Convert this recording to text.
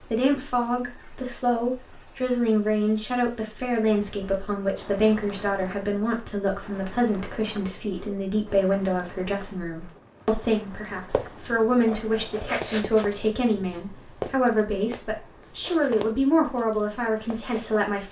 The damp fog, the slow, drizzling rain shut out the fair landscape upon which the banker's daughter had been wont to look from the pleasant cushioned seat in the deep bay window of her dressing-room. A thing, perhaps, for a woman to wish detection to overtake any man, however base, but surely it would be more horrible if I were content to let my